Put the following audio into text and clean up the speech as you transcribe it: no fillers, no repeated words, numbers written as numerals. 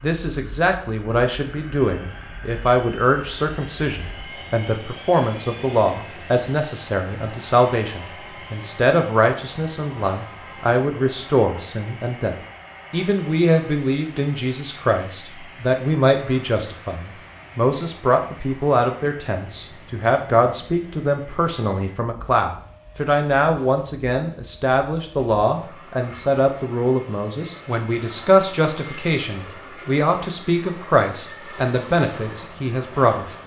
This is exactly what I should be doing if I would urge circumcision and the performance of the law as necessary unto salvation. Instead of righteousness and life, I would restore sin and death. Even we have believed in Jesus Christ, that we might be justified. Moses brought the people out of their tents to have God speak to them personally from a cloud. Should I now once again establish the law and set up the rule of Moses? When we discuss justification, we ought to speak of Christ and the benefits he has brought us.